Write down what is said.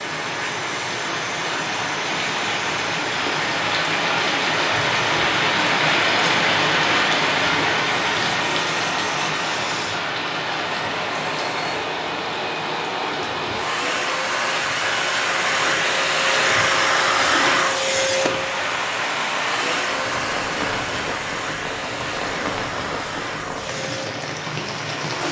(no speech)